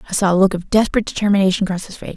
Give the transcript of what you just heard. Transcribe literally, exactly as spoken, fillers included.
I saw a look of desperate determination cross his face.